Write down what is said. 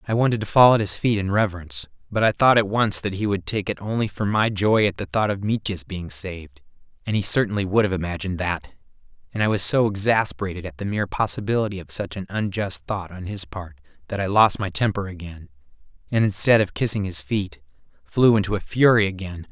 I wanted to fall at his feet in reverence, but I thought at once that he would take it only for my joy at the thought of Mitya's being saved, and he certainly would have imagined that, and I was so exasperated at the mere possibility of such an unjust thought on his part that I lost my temper again, and instead of kissing his feet, flew into a fury again,